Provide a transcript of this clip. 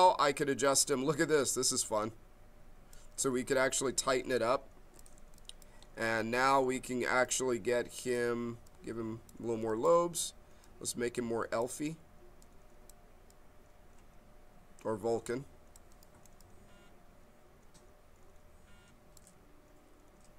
I could adjust him. Look at this. This is fun. So we could actually tighten it up. And now we can actually get him, give him a little more lobes. Let's make him more elfy. Or Vulcan.